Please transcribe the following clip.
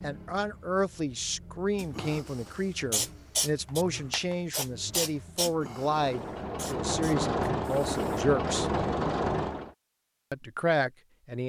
An unearthly scream came from the creature, and its motion changed from the steady forward glide to a series of convulsive jerks. Cut to crack, and he